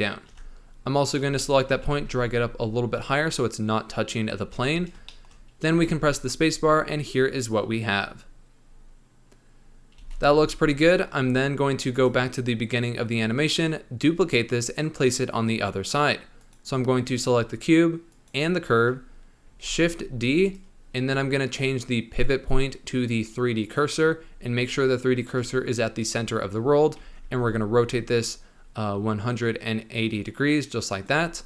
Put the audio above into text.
down. I'm also going to select that point, drag it up a little bit higher so it's not touching the plane. Then we can press the spacebar and here is what we have. That looks pretty good. I'm then going to go back to the beginning of the animation, duplicate this and place it on the other side. So I'm going to select the cube and the curve, Shift D, and then I'm going to change the pivot point to the 3D cursor and make sure the 3D cursor is at the center of the world. And we're going to rotate this 180 degrees just like that.